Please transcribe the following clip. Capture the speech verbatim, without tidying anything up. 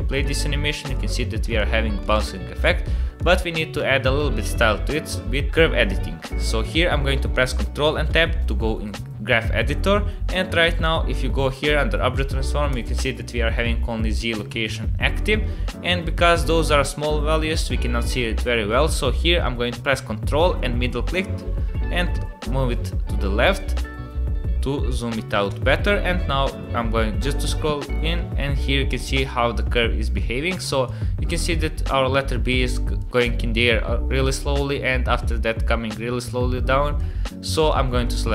play this animation, you can see that we are having bouncing effect, but we need to add a little bit style to it with curve editing. So here I'm going to press Ctrl and Tab to go in graph editor, and right now if you go here under object transform, you can see that we are having only Z location active, and because those are small values we cannot see it very well. So here I'm going to press Ctrl and middle click and move it to the left to zoom it out better, and now I'm going just to scroll in, and here you can see how the curve is behaving. So you can see that our letter B is going in the air really slowly and after that coming really slowly down. So I'm going to select